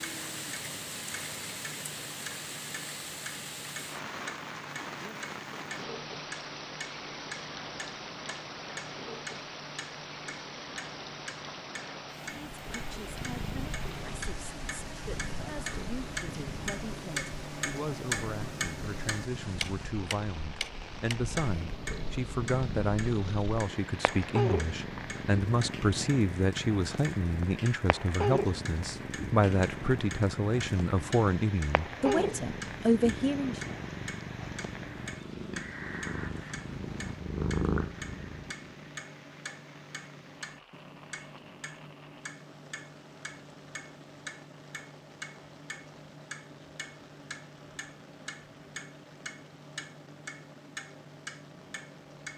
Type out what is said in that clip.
Overacting, her transitions were too violent, and besides, she forgot that I knew how well she could speak English, and must perceive that she was heightening the interest of her helplessness by that pretty tessellation of foreign idiom. The waiter, overhearing